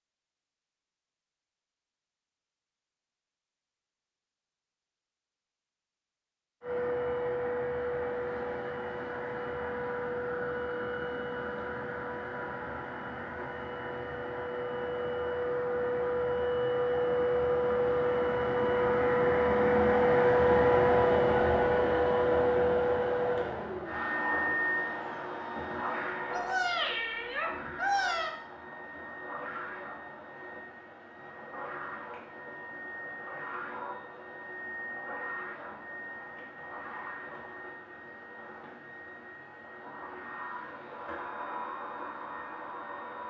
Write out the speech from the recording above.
(no speech)